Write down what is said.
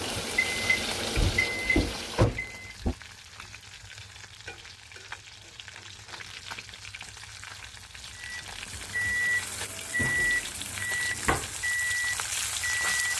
(no speech)